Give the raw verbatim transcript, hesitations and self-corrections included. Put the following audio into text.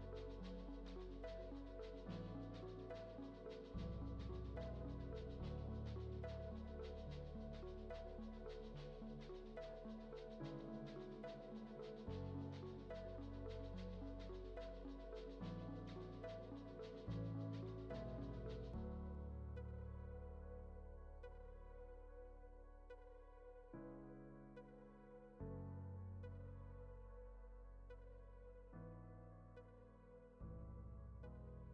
(no speech)